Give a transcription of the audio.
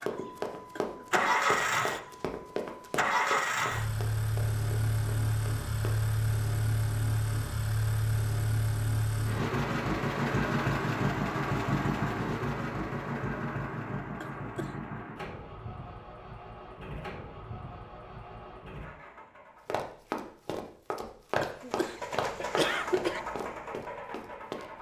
(no speech)